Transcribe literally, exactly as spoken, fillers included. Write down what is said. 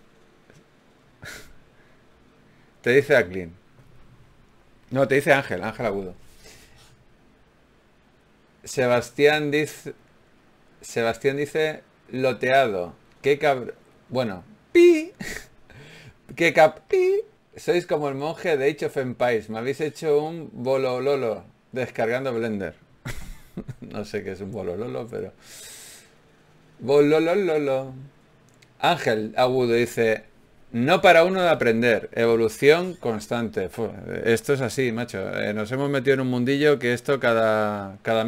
Te dice Acklin. No, te dice Ángel, Ángel Agudo. Sebastián dice... Sebastián dice... Loteado. Qué cabrón... Bueno. ¡Pi! ¡Qué cap... ¡Pi! Sois como el monje de Age of Empires. Me habéis hecho un bolololo descargando Blender. No sé qué es un bolololo, pero... Bolololo. Ángel Agudo dice... No para uno de aprender, evolución constante. Uf, esto es así, macho. Eh, nos hemos metido en un mundillo que esto cada, cada